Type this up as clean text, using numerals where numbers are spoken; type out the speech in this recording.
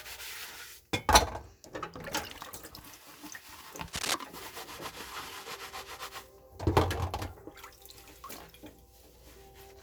(no speech)